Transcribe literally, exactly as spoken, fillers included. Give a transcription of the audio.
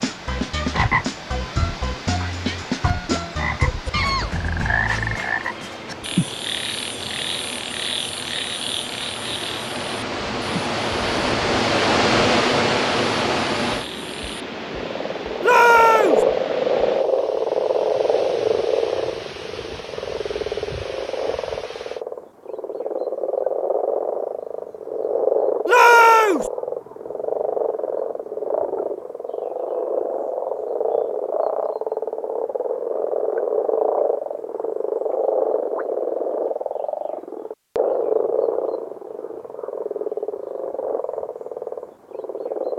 (no speech)